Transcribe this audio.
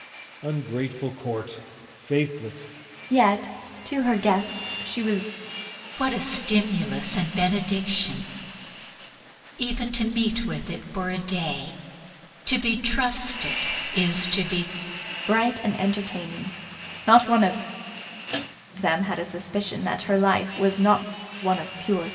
Ungrateful court, faithless. Yet, to her guests, she was... What a stimulus and benediction! Even to meet with it for a day. To be trusted is to be... bright and entertaining. Not one of them had a suspicion that her life was not one of pure